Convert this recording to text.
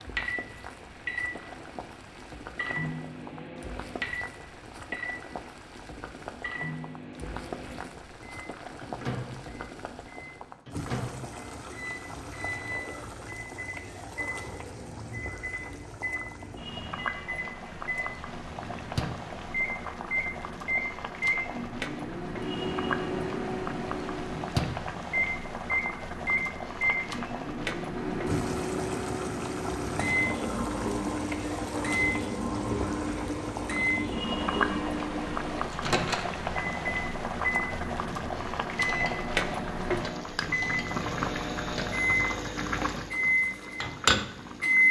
(no speech)